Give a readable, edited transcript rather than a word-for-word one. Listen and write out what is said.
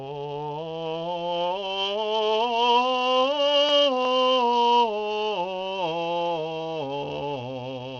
(no speech)